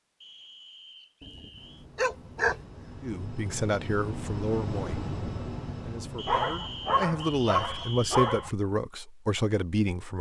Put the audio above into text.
Being sent out here from Lower Moy. And as for powder, I have little left and must save that for the rooks, or shall get a beating from